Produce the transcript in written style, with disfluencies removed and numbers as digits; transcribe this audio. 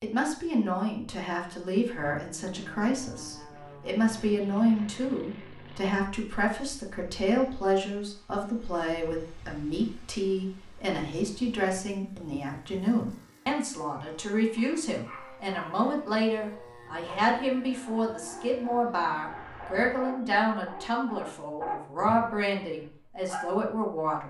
It must be annoying to have to leave her in such a crisis. It must be annoying, too, to have to preface the curtailed pleasures of the play with a meat tea and a hasty dressing in the afternoon. Manslaughter to refuse him, and a moment later I had him before the Skidmore bar, gurgling down a tumblerful of raw brandy as though it were water.